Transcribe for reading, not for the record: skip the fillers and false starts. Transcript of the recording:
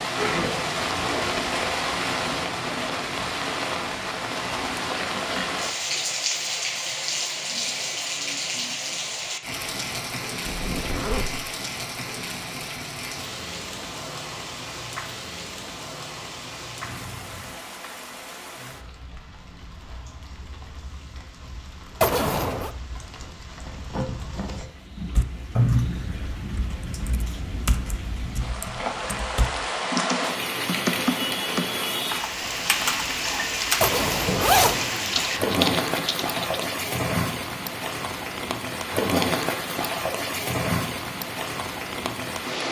(no speech)